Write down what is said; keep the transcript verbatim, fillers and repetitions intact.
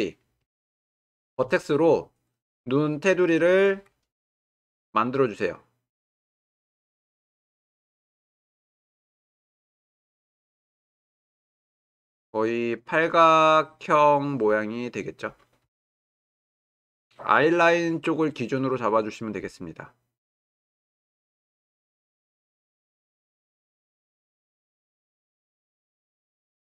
버텍스로 눈 테두리를 만들어 주세요. 거의 팔각형 모양이 되겠죠. 아이라인 쪽을 기준으로 잡아주시면 되겠습니다.